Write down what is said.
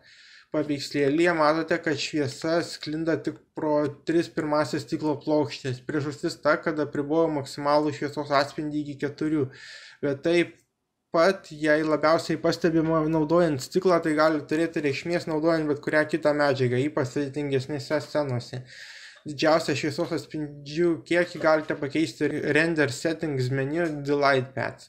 Paveikslėlyje matote, kad šviesa sklinda tik pro 3 pirmąsias stiklo plokštės. Priežastis ta, kad apribojo maksimalų šviesos atspindį iki 4. Bet taip pat, jei labiausiai pastebima naudojant stiklą, tai gali turėti reikšmės naudojant bet kurią kitą medžiagą, ypač sudėtingesnėse scenose. Didžiausią šviesos atspindžių kiekį galite pakeisti Render Settings meniu The Light Path.